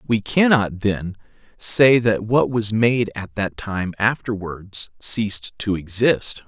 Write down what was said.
We cannot, then, say that what was made at that time afterwards ceased to exist.